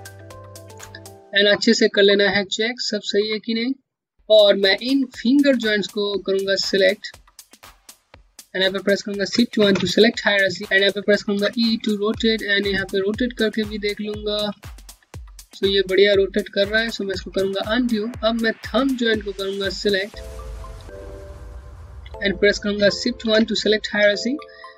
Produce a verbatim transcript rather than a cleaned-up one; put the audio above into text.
And अच्छे से कर लेना है चेक सब सही है कि नहीं। और मैं इन फिंगर जॉइंट्स को करूंगा सिलेक्ट एंड यहाँ पे प्रेस करूंगा shift one two select hierarchy and यहाँ पे प्रेस करूंगा ई टू रोटेट एंड यहाँ पे रोटेट करके भी देख लूंगा। सो so, ये बढ़िया रोटेट कर रहा है। सो so, मैं इसको करूंगा अनड्यू। अब मैं थंब जॉइंट को करूंगा सिलेक्ट एंड प्रेस करूंगा shift one two select hierarchy